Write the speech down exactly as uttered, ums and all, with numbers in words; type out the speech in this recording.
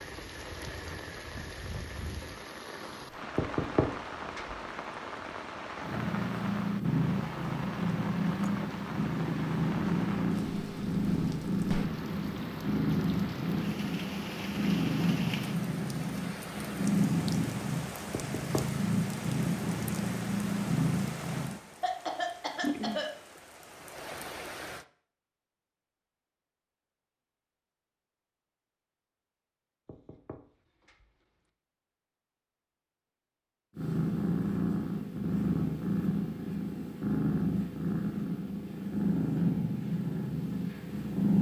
(no speech)